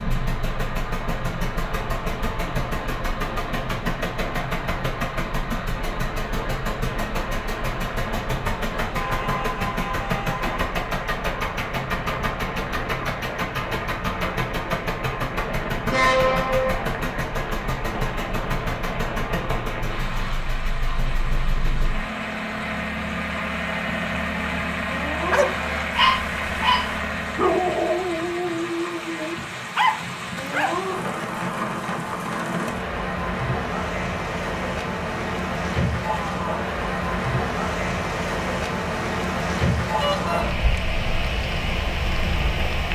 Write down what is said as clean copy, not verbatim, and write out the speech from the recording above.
(no speech)